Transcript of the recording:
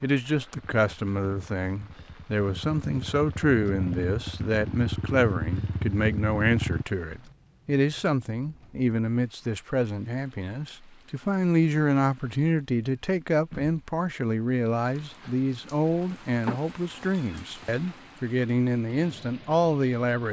It is just the custom of the thing." There was something so true in this that Miss Clavering could make no answer to it. "It is something, even amidst this present happiness, to find leisure and opportunity to take up and partially realize these old and hopeless dreams," she said, forgetting in the instant all the elaborate